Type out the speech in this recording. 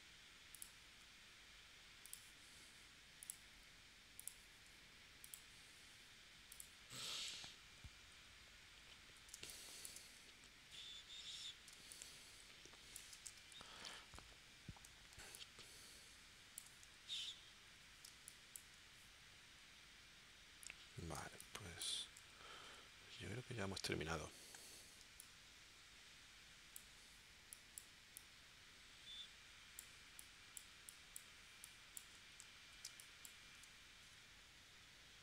Vale, pues yo creo que ya hemos terminado.